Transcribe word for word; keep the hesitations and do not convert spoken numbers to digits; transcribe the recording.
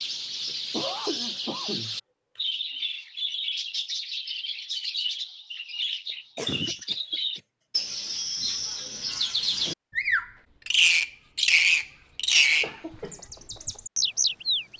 (no speech)